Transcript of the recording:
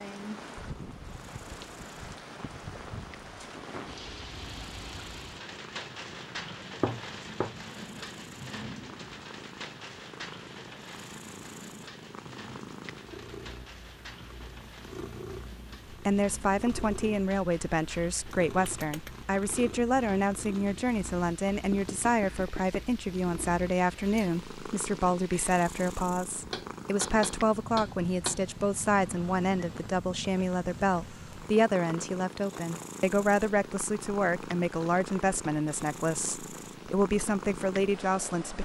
And there's 5 and 20 in railway debentures, Great Western. I received your letter announcing your journey to London and your desire for a private interview on Saturday afternoon, Mr. Balderby said after a pause. It was past 12 o'clock when he had stitched both sides in one end of the double chamois leather belt. The other end he left open. They go rather recklessly to work and make a large investment in this necklace. It will be something for Lady Jocelyn to